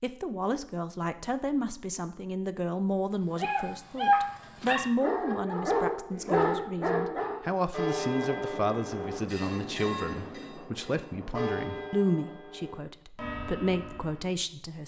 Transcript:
If the Wallace girls liked her, there must be something in the girl more than was at first thought. Thus more than one of Miss Braxton's girls reasoned. How often the sins of the fathers are visited on the children, which left me pondering. Gloomy, she quoted, but made the quotation to herself.